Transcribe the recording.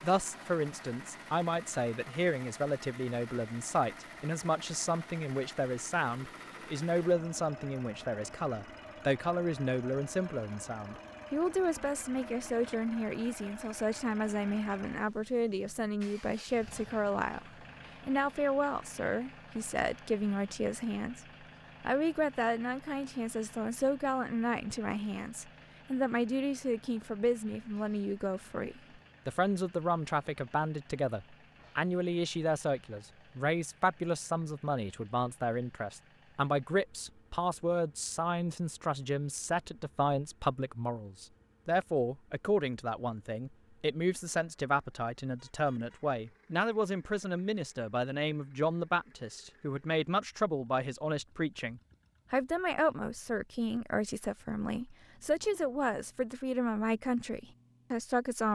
Thus, for instance, I might say that hearing is relatively nobler than sight, inasmuch as something in which there is sound is nobler than something in which there is colour, though colour is nobler and simpler than sound. He will do his best to make your sojourn here easy until such time as I may have an opportunity of sending you by ship to Carlisle. And now farewell, sir, he said, giving Archie his hand. I regret that an unkind chance has thrown so gallant a knight into my hands, and that my duty to the king forbids me from letting you go free. The friends of the rum traffic have banded together, annually issue their circulars, raise fabulous sums of money to advance their interest, and by grips, passwords, signs and stratagems set at defiance public morals. Therefore, according to that one thing, it moves the sensitive appetite in a determinate way. Now there was in prison a minister by the name of John the Baptist, who had made much trouble by his honest preaching. I've done my utmost, Sir King, Archie said firmly. Such as it was, for the freedom of my country, has struck its own